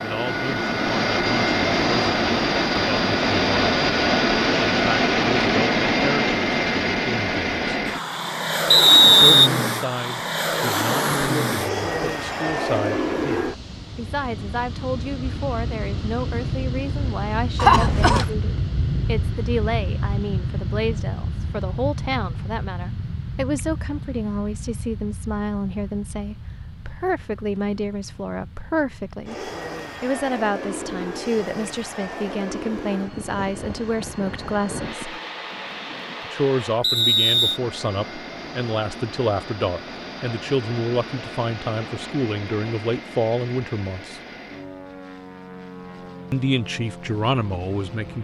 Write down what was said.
Besides, as I've told you before, there is no earthly reason why I should have been included. It's the delay, I mean, for the Blaisdells, for the whole town, for that matter. It was so comforting always to see them smile and hear them say, "Perfectly, my dear Miss Flora, perfectly." It was at about this time, too, that Mr. Smith began to complain of his eyes and to wear smoked glasses. Chores often began before sunup and lasted till after dark, and the children were lucky to find time for schooling during the late fall and winter months. Indian Chief Geronimo was making